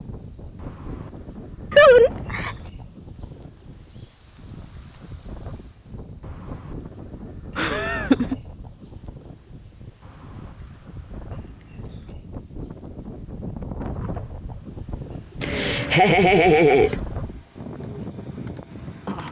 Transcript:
(no speech)